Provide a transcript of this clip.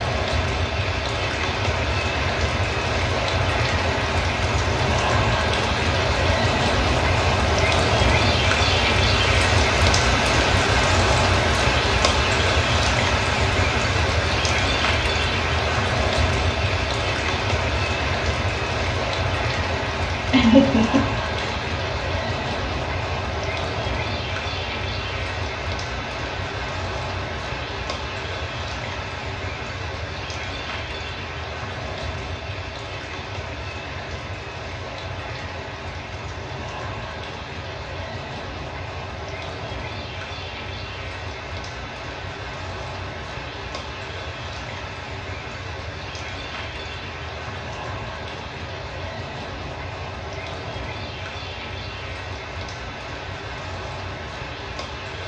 (no speech)